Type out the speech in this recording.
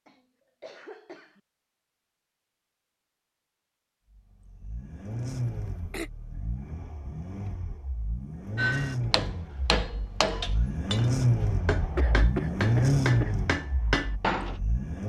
(no speech)